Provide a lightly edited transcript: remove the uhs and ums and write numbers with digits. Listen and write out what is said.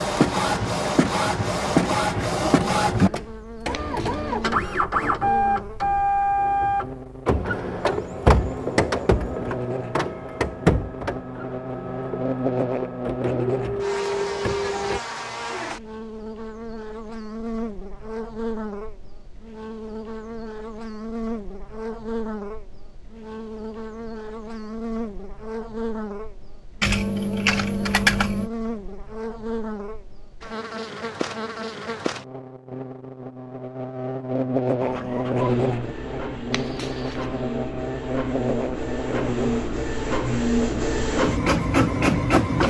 (no speech)